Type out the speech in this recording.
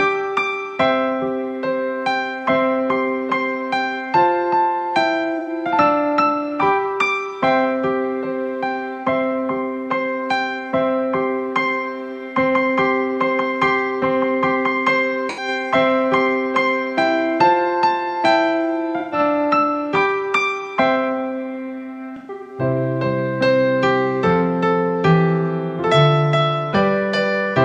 (no speech)